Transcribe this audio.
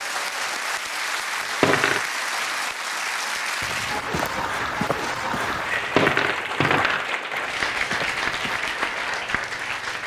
(no speech)